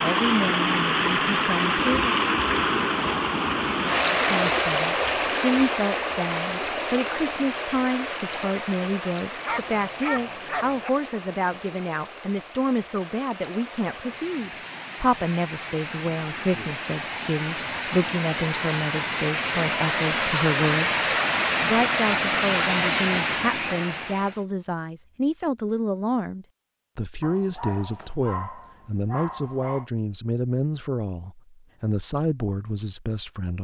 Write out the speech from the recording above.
Every morning, when she sang "Poor," Jimmy felt sad, but at Christmas time his heart nearly broke. "The fact is, our horse has about given out, and the storm is so bad that we can't proceed." "Papa never stays away on Christmas," said Kitty, looking up into her mother's face for an echo to her words. A bright flash of color under Jimmy's hat brim dazzled his eyes, and he felt a little alarmed. The furious days of toil and the nights of wild dreams made amends for all, and the sideboard was his best friend